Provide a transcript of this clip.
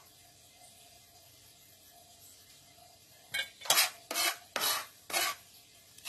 (no speech)